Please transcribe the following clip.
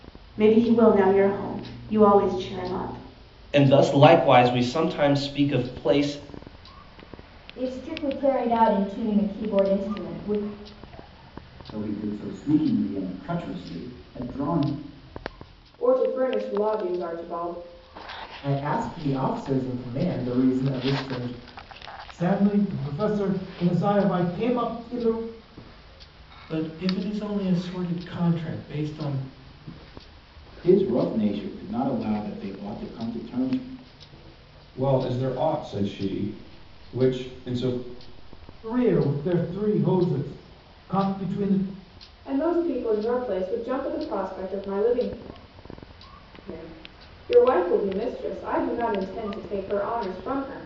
Maybe he will now you're home. You always cheer him up. And thus, likewise, we sometimes speak of place. If strictly carried out in tuning a keyboard instrument, would... So we do so sneakingly and treacherously at drawing. Or to furnish lodgings, Archibald. I asked the officers in command the reason of this change. Sadly, the professor and the Zayavite came up in the... But if it is only a sordid contract based on... His rough nature could not allow that they ought to come to terms. Well, as there ought, said she, which, and so... Rear with their 3 hoses, caught between the... And most people in your place would jump at the prospect of my living here. Your wife will be mistress. I do not intend to take her honors from her.